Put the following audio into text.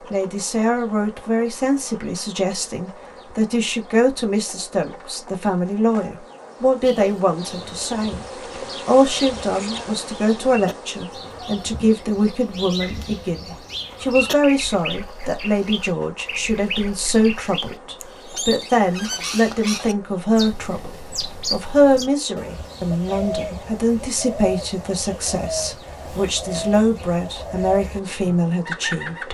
Lady Sarah wrote very sensibly, suggesting that he should go to Mr. Stokes, the family lawyer. What did they want her to say? All she had done was to go to a lecture and to give the wicked woman a guinea. She was very sorry that Lady George should have been so troubled, but then let them think of her trouble, of her misery, and London had anticipated the success which this low-bred American female had achieved.